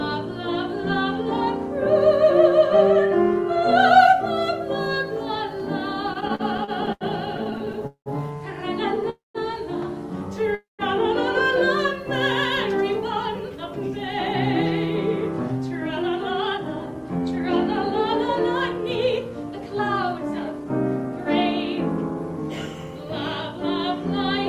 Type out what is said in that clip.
(no speech)